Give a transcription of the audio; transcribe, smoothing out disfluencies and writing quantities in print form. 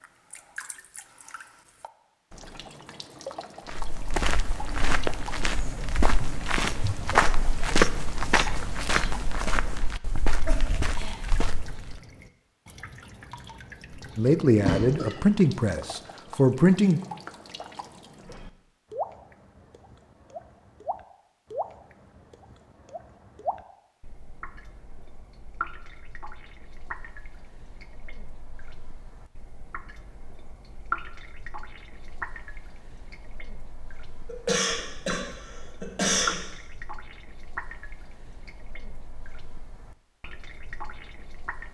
Lately added a printing press for printing.